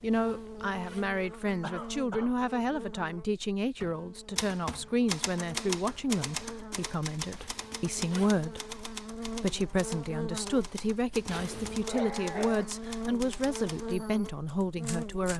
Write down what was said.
You know, I have married friends with children who have a hell of a time teaching 8-year-olds to turn off screens when they're through watching them, he commented, piecing word. But she presently understood that he recognized the futility of words and was resolutely bent on holding her to her own